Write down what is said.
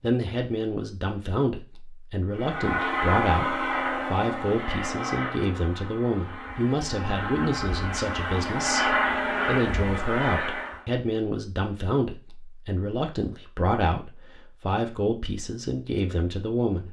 Then the headman was dumbfounded, and reluctant brought out 5 gold pieces and gave them to the woman. "You must have had witnesses in such a business." Then they drove her out. Headman was dumbfounded, and reluctantly brought out 5 gold pieces and gave them to the woman.